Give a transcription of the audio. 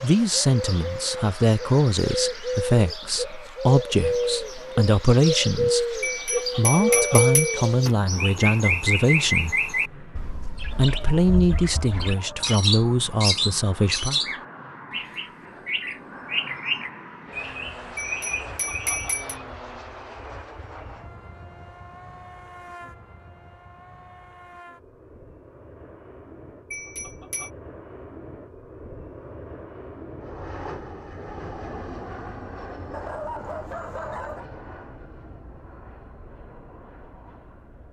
These sentiments have their causes, effects, objects, and operations, marked by common language and observation, and plainly distinguished from those of the selfish part.